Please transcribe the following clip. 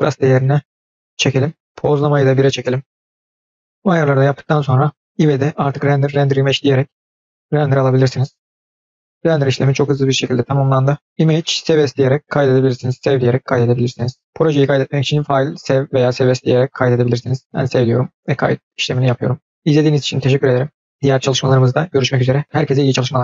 Biraz değerine çekelim. Pozlamayı da 1'e çekelim. Bu ayarları da yaptıktan sonra ivede artık render image diyerek render alabilirsiniz. Render işlemi çok hızlı bir şekilde tamamlandı. Image save as diyerek kaydedebilirsiniz. Save diyerek kaydedebilirsiniz. Projeyi kaydetmek için file save veya save as diyerek kaydedebilirsiniz. Ben save diyorum ve kayıt işlemini yapıyorum. İzlediğiniz için teşekkür ederim. Diğer çalışmalarımızda görüşmek üzere. Herkese iyi çalışmalar.